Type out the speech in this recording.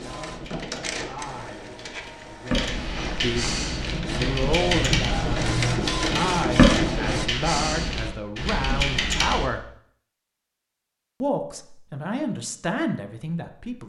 He's rolling as large as the round tower. Walks, and I understand everything that people